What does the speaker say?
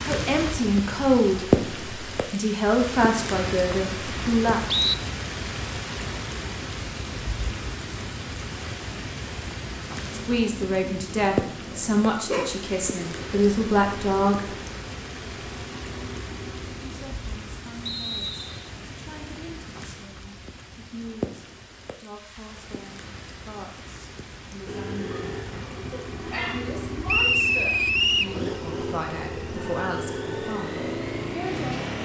how empty and cold, and he held fast by Gerda, who laughed. It squeezed the raven to death, so much did she kiss him, the little black dog. Try and get into the stone. It moves. The dog falls down, barks, and is angry. "You this monster!" Nina called Fine Egg before Alice could reply. "No, dog.